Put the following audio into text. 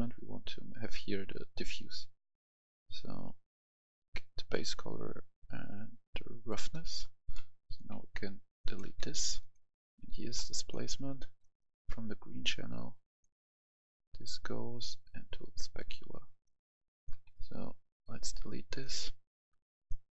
and we want to have here the diffuse. So get the base color and the roughness. So now we can delete this and use displacement from the green channel. This goes into the specula. So let's delete this.